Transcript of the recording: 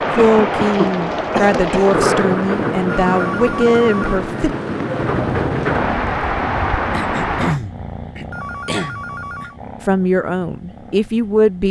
"Cruel king," cried the dwarf sternly, "and thou wicked and perfidious..." From your own, if you would be